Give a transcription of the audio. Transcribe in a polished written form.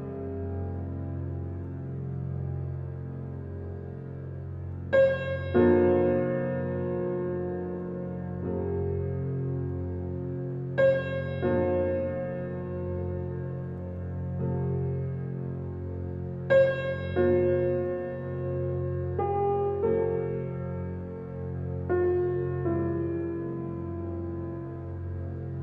(no speech)